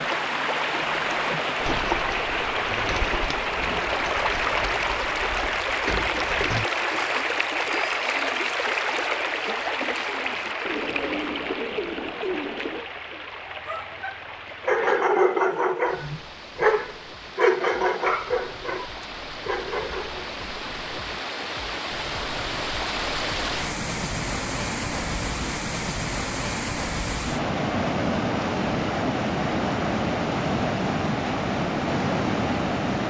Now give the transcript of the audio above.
(no speech)